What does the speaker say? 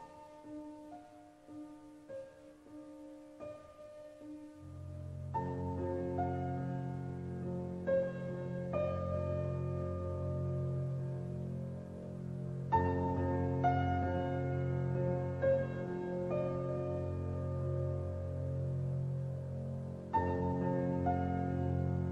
(no speech)